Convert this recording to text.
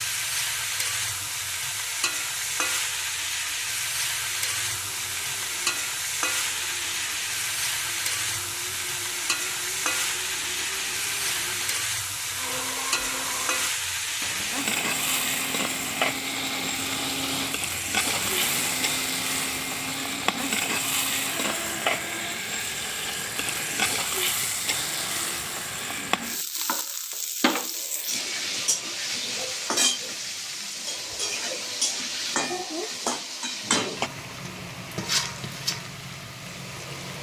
(no speech)